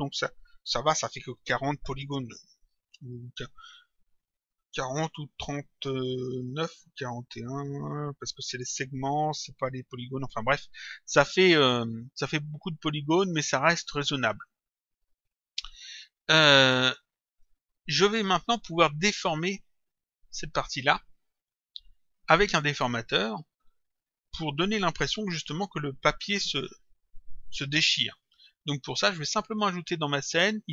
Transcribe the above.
Donc ça va, ça fait que 40 polygones. 40 ou 39 ou 41, parce que c'est les segments, c'est pas les polygones, enfin bref, ça fait beaucoup de polygones, mais ça reste raisonnable. Je vais maintenant pouvoir déformer cette partie-là avec un déformateur pour donner l'impression justement que le papier se déchire. Donc pour ça, je vais simplement ajouter dans ma scène